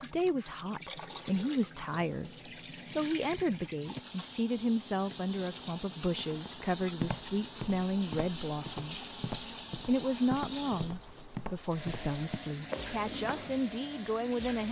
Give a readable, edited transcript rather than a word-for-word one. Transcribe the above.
The day was hot, and he was tired, so he entered the gate and seated himself under a clump of bushes covered with sweet-smelling red blossoms, and it was not long before he fell asleep. "Catch us, indeed, going within a